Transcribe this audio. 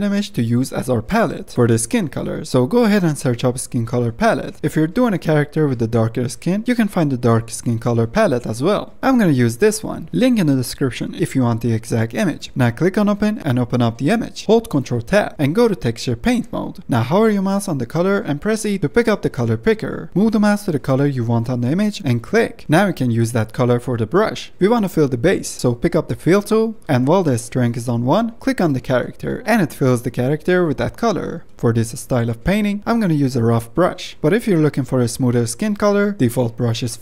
image to use as our palette for the skin color. So go ahead and search up skin color palette. If you're doing a character with the darker skin, you can find the dark skin color palette as well. I'm gonna use this one. Link in the description if you want the exact image. Now click on open and open up the image. Hold Ctrl Tab and go to texture paint mode. Now hover your mouse on the color and press E to pick up the color picker. Move the mouse to the color you want on the image and click. Now you can use that color for the brush. We want to fill the base, so pick up the fill tool, and while the strength is on 1, click on the character and it fills the character with that color. For this style of painting, I'm going to use a rough brush, but if you're looking for a smoother skin color, default brush is